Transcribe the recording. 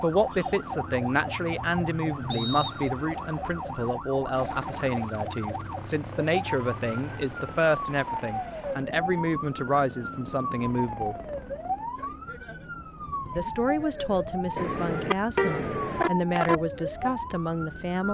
For what befits a thing naturally and immovably must be the root and principle of all else appertaining thereto, since the nature of a thing is the first in everything, and every movement arises from something immovable. The story was told to Mrs. von Cassel, and the matter was discussed among the family.